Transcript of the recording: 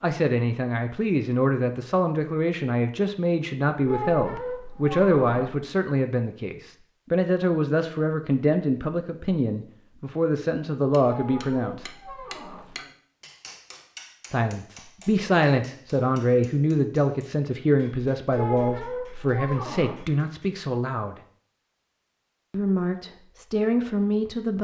I said anything I please in order that the solemn declaration I have just made should not be withheld, which otherwise would certainly have been the case. Benedetto was thus forever condemned in public opinion before the sentence of the law could be pronounced. Silence. Be silent, said Andre, who knew the delicate sense of hearing possessed by the walls. For heaven's sake, do not speak so loud, he remarked, staring from me to the